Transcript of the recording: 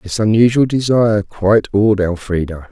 This unusual desire, quite awed Elfrida.